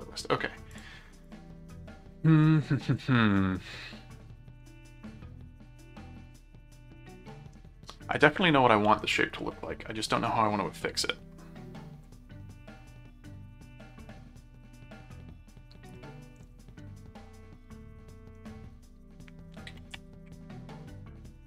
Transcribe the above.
list. Okay. I definitely know what I want the shape to look like. I just don't know how I want to fix it.